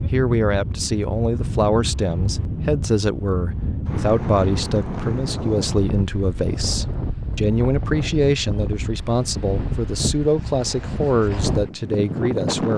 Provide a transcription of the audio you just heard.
Here we are apt to see only the flower stems, heads as it were, without bodies stuck promiscuously into a vase. Genuine appreciation that is responsible for the pseudo-classic horrors that today greet us where